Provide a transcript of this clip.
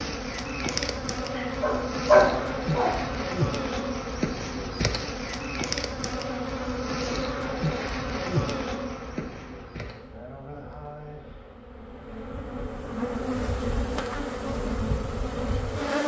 (no speech)